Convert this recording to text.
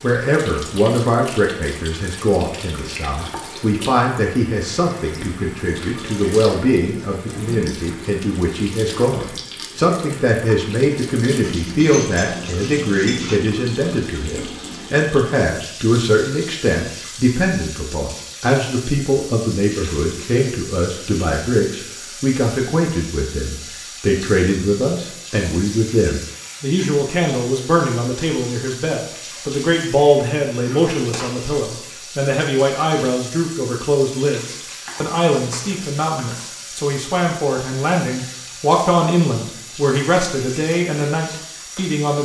Wherever one of our brickmakers has gone in the South, we find that he has something to contribute to the well-being of the community into which he has gone. Something that has made the community feel that, in a degree, it is indebted to him, and perhaps, to a certain extent, dependent upon. As the people of the neighborhood came to us to buy bricks, we got acquainted with them. They traded with us, and we with them. The usual candle was burning on the table near his bed, but the great bald head lay motionless on the pillow, and the heavy white eyebrows drooped over closed lids. An island steep and mountainous, so he swam for it and landing, walked on inland, where he rested a day and a night, feeding on the